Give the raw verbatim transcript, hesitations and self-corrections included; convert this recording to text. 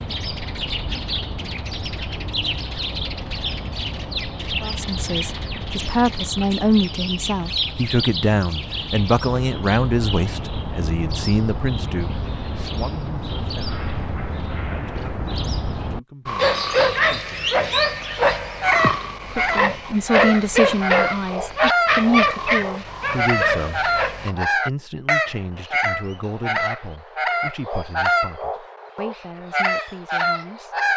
Fastnesses, his purpose known only to himself. He took it down, and buckling it round his waist, as he had seen the prince do, swung himself down, and took with his two companions. Quickly, and saw the indecision in their eyes, the mute appeal. He did so, and it instantly changed into a golden apple, which he put in his pocket. Wayfarers, may it please your highness.